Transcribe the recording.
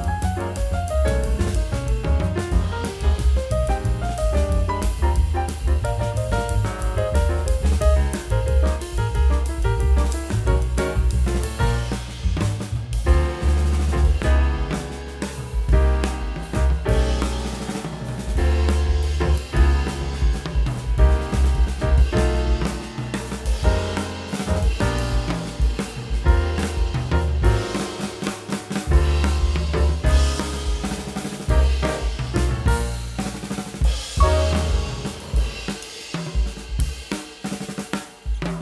(no speech)